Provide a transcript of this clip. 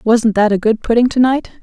Wasn't that a good pudding tonight?